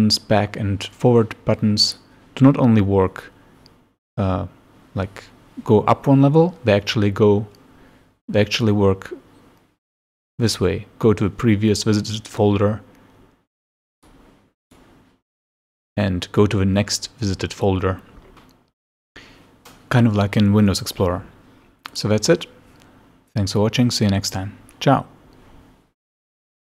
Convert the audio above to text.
back and forward buttons do not only work like go up one level, they actually work this way. Go to a previous visited folder and go to the next visited folder, kind of like in Windows Explorer. So that's it. Thanks for watching. See you next time. Ciao.